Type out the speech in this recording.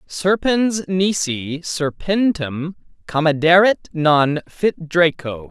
Serpens nisi serpentum comederit non fit Draco.